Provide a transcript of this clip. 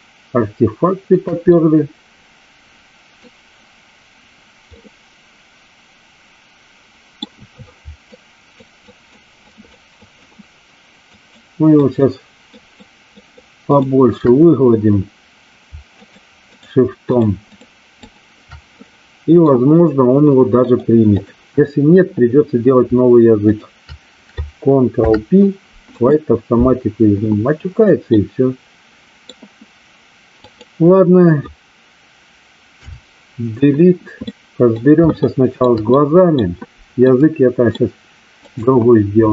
Артефакты поперли. Мы его сейчас побольше выгладим шифтом. И возможно он его даже примет. Если нет, придется делать новый язык. Ctrl-P. White автоматик матюкается и все. Ладно. Delete. Разберемся сначала с глазами. Язык я так сейчас другой сделаю.